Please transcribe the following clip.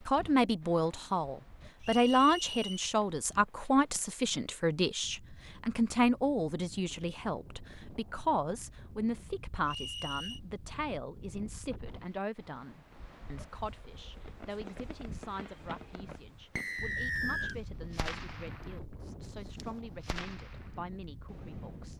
Cod may be boiled whole, but a large head and shoulders are quite sufficient for a dish and contain all that is usually helped, because when the thick part is done, the tail is insipid and overdone. Codfish, though exhibiting signs of rough usage, will eat much better than those with red gills, so strongly recommended by many cookery books.